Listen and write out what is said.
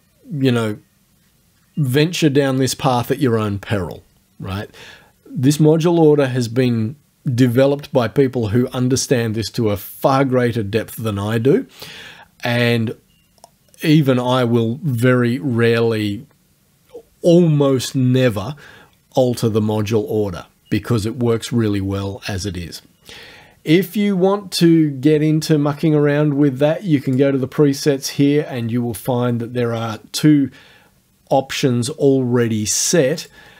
you know, venture down this path at your own peril, right? This module order has been developed by people who understand this to a far greater depth than I do. And even I will very rarely, almost never, alter the module order because it works really well as it is. If you want to get into mucking around with that, you can go to the presets here and you will find that there are 2 options already set.